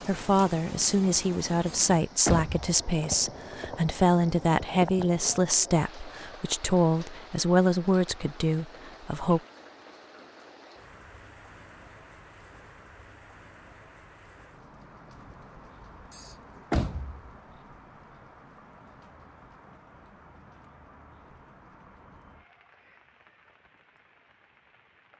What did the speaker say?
Her father, as soon as he was out of sight, slackened his pace, and fell into that heavy, listless step which told, as well as words could do, of hope.